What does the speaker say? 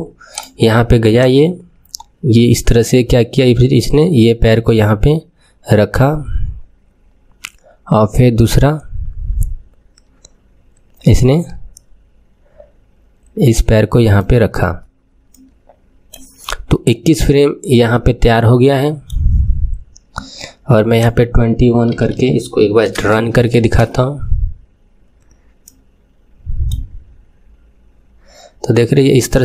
यहाँ पे गया ये इस तरह से क्या किया, फिर इसने ये पैर को यहाँ पे रखा और फिर दूसरा इसने इस पैर को यहाँ पे रखा। तो 21 फ्रेम यहाँ पे तैयार हो गया है और मैं यहाँ पे 21 करके इसको एक बार रन करके दिखाता हूँ। तो देख रहे हैं इस तरह